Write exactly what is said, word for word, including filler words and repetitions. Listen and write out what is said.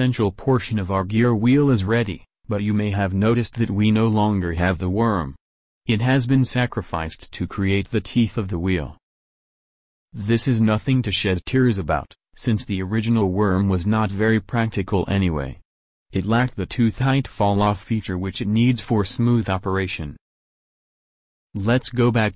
essential portion of our gear wheel is ready, but you may have noticed that we no longer have the worm. It has been sacrificed to create the teeth of the wheel. This is nothing to shed tears about, since the original worm was not very practical anyway. It lacked the tooth height fall-off feature which it needs for smooth operation. Let's go back